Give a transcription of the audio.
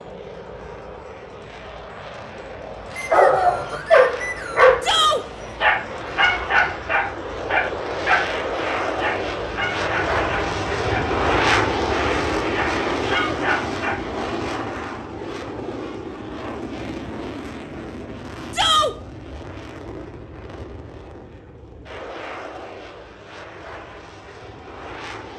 (no speech)